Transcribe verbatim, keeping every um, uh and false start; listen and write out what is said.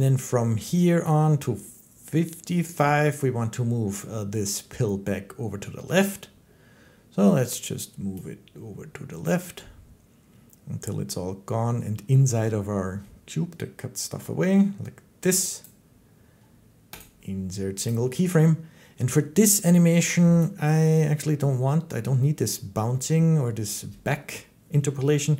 Then from here on to fifty-five, we want to move uh, this pill back over to the left. So let's just move it over to the left until it's all gone and inside of our cube to cut stuff away, like this. Insert single keyframe. And for this animation, I actually don't want, I don't need this bouncing or this back interpolation.